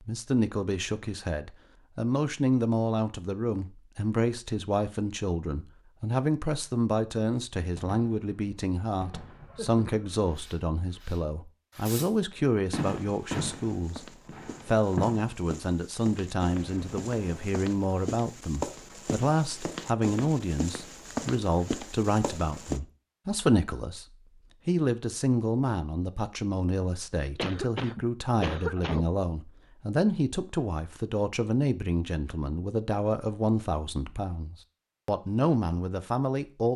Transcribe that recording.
Mr. Nickleby shook his head, and motioning them all out of the room, embraced his wife and children, and having pressed them by turns to his languidly beating heart, sunk exhausted on his pillow. I was always curious about Yorkshire schools, fell long afterwards and at sundry times into the way of hearing more about them. At last, having an audience, resolved to write about them. As for Nicholas, he lived a single man on the patrimonial estate until he grew tired of living alone, and then he took to wife the daughter of a neighbouring gentleman with a dower of £1,000. What no man with a family ought